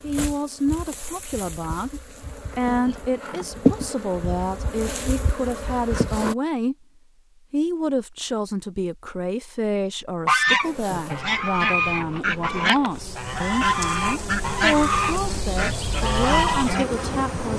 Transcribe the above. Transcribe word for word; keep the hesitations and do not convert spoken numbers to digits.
He was not a popular bug, and it is possible that if he could have had his own way, he would have chosen to be a crayfish or a stickleback rather than what he was, being harmless or crawfish, well until the tadpole